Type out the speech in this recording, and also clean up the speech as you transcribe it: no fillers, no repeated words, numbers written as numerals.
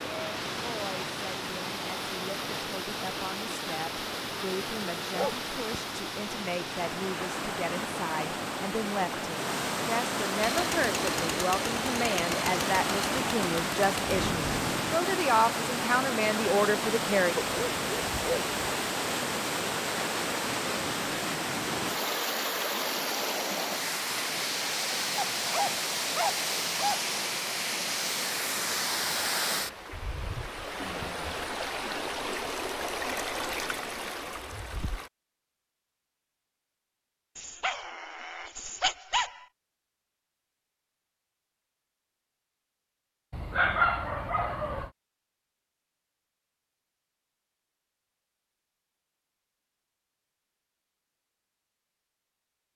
boy, said Lynn as he lifted Toby up on the step, gave him a gentle push to intimate that he was to get inside, and then left him. Jasper never heard such a welcome command as that Mr. King was just issuing. Go to the office and countermand the order for the carriage.